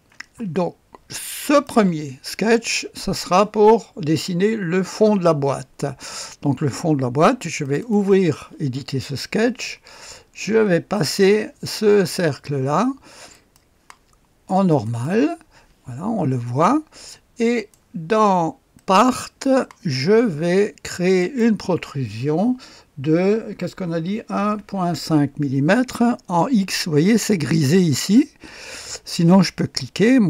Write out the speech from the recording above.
Donc, ce premier sketch, ça sera pour dessiner le fond de la boîte. Donc, le fond de la boîte, je vais ouvrir, éditer ce sketch. Je vais passer ce cercle-là en normal. Voilà, on le voit. Et dans Part, je vais créer une protrusion de, qu'est-ce qu'on a dit, 1,5 mm en X. Vous voyez, c'est grisé ici. Sinon, je peux cliquer.